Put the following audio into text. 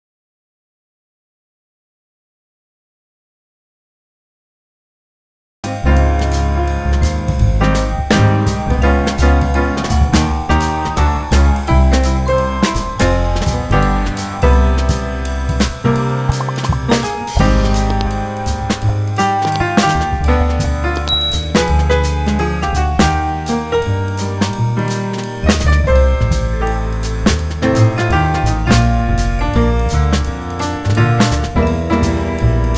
(no speech)